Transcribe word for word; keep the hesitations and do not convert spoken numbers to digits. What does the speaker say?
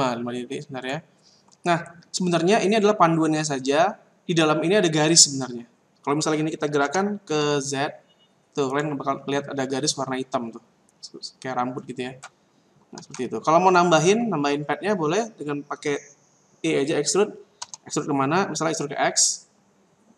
sebenarnya. Nah, sebenarnya ini adalah panduannya saja. Di dalam ini ada garis sebenarnya. Kalau misalnya ini kita gerakan ke Z, tuh kalian bakal lihat ada garis warna hitam tuh, kayak rambut gitu ya. Nah, seperti itu. Kalau mau nambahin, nambahin padnya boleh dengan pakai E aja, extrude. Extrude kemana? Misalnya extrude ke X.